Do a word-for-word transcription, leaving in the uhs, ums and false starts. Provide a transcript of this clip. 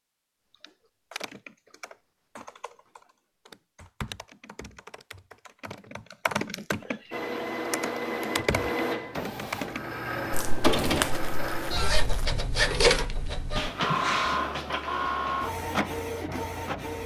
(no speech)